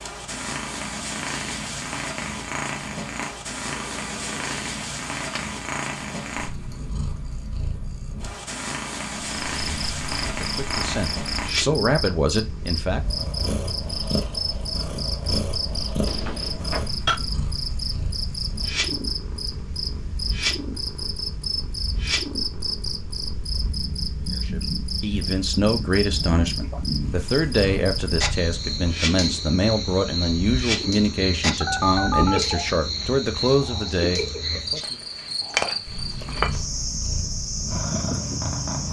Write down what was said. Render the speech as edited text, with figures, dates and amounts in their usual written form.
A quick descent. So rapid was it, in fact. He evinced no great astonishment. The third day after this task had been commenced, the mail brought an unusual communication to Tom and Mr. Sharp. Toward the close of the day,